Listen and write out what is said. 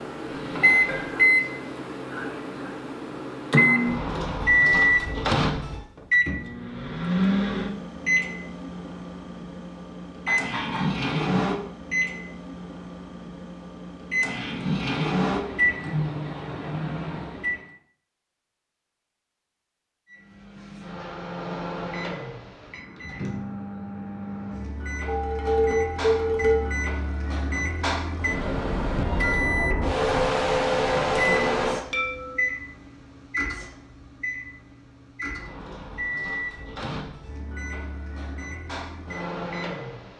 (no speech)